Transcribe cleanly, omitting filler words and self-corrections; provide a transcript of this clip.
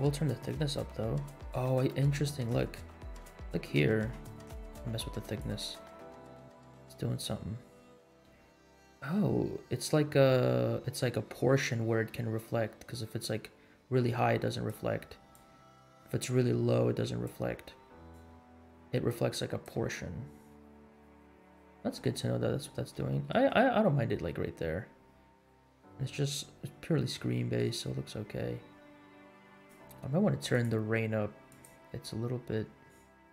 We'll turn the thickness up though. Oh, interesting. Look here. Mess with the thickness. It's doing something. Oh, it's like a portion where it can reflect, because if it's like really high, it doesn't reflect. If it's really low, it doesn't reflect. It reflects like a portion. That's good to know that that's what that's doing. I don't mind it like right there. It's purely screen based, so it looks okay. I might want to turn the rain up. It's a little bit